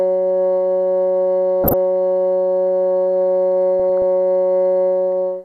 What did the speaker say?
(no speech)